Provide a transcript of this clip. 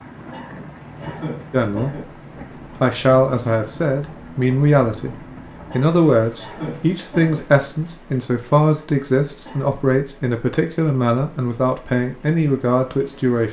General, I shall, as I have said, mean reality. In other words, each thing's essence insofar as it exists and operates in a particular manner and without paying any regard to its duration.